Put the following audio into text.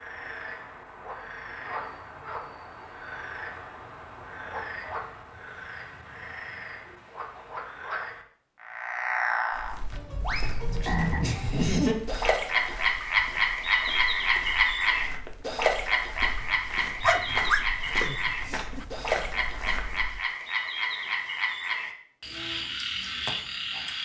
(no speech)